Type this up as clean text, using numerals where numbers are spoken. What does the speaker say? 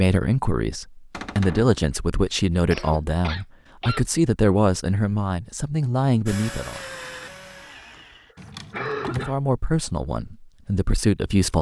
made her inquiries, and the diligence with which she noted all down, I could see that there was, in her mind, something lying beneath it all. A far more personal one than the pursuit of useful